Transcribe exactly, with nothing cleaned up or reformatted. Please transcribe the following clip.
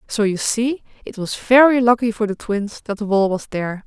So you see, it was very lucky for the twins that the wall was there.